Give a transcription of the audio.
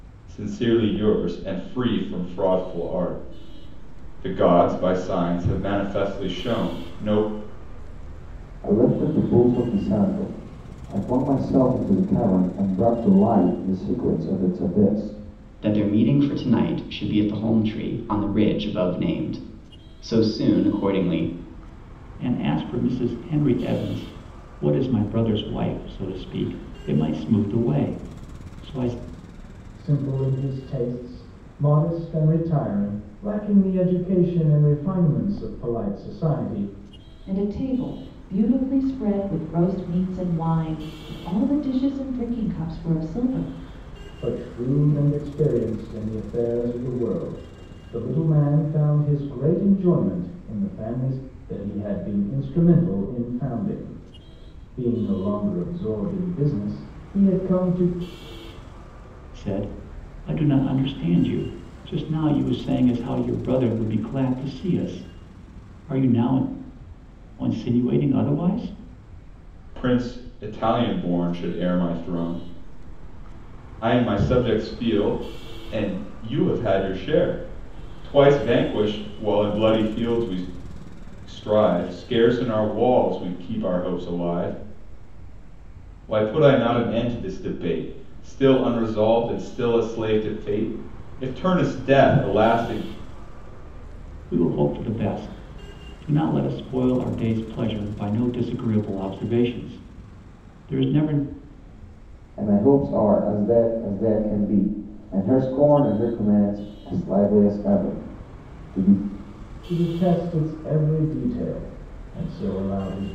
Sincerely yours, and free from fraudful art. The gods, by signs, have manifestly shown no... I lifted the bulls of the Santo. I flung myself into the cavern and brought to light the secrets of its abyss. That their meeting for tonight should be at the holm tree on the ridge above named. So soon, accordingly. And ask for Mrs. Henry Evans. What is my brother's wife, so to speak? It might smooth the way. So I... Simple in his tastes, modest and retiring, lacking the education and refinements of polite society. And a table, beautifully spread with roast meats and wine, all the dishes and drinking cups were of silver. But shrewd and experienced in the affairs of the world, the little man found his great enjoyment in the families that he had been instrumental in founding. Being no longer absorbed in business, he had come to... Said, I do not understand you. Just now you were saying as how your brother would be glad to see us. Are you now insinuating otherwise? Prince Italian-born should heir my throne. I and my subjects feel, and you have had your share. Twice vanquished, while in bloody fields we strive, scarce in our walls we keep our hopes alive. Why put I not an end to this debate, still unresolved and still a slave to fate? If Turnus' death, lasting... We will hope for the best. Do not let us spoil our day's pleasure by no disagreeable observations. There is never... And my hopes are as that can be, and her scorn and her commands as lively as ever. To detest its every detail, and so allow his